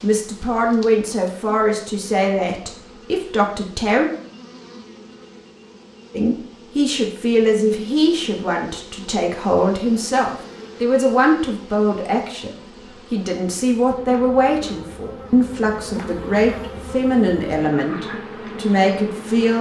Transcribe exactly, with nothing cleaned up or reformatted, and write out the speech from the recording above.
Mister Pardon went so far as to say that if Doctor Terry, he should feel as if he should want to take hold himself. There was a want of bold action. He didn't see what they were waiting for. Influx of the great feminine element to make it feel